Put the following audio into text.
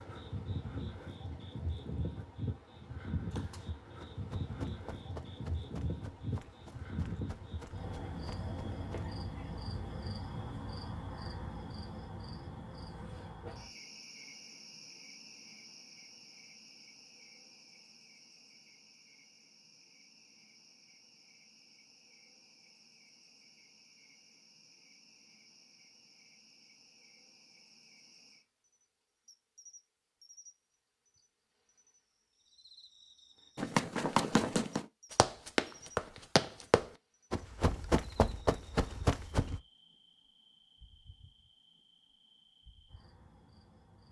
(no speech)